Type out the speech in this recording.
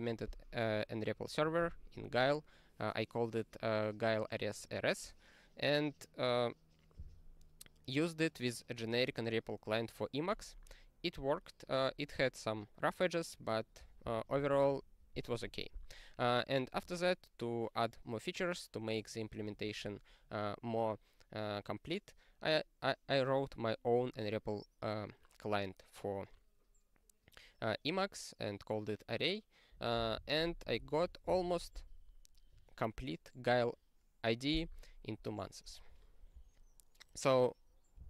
implemented an REPL server in Guile. I called it Guile Ares RS, and used it with a generic unREPL client for Emacs. It worked. It had some rough edges, but overall it was okay. And after that, to add more features to make the implementation more complete, I wrote my own unREPL client for Emacs and called it Array, and I got almost complete Guile IDE in 2 months. So